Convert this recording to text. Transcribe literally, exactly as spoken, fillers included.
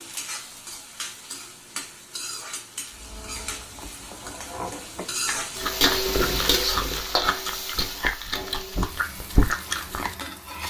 (no speech)